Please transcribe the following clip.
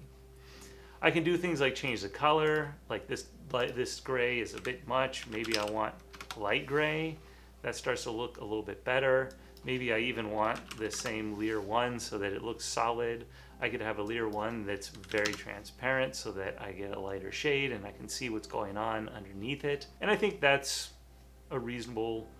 I can do things like change the color, like this gray is a bit much. Maybe I want light gray. That starts to look a little bit better. Maybe I even want the same Lear 1 so that it looks solid. I could have a Lear 1 that's very transparent so that I get a lighter shade and I can see what's going on underneath it. And I think that's a reasonable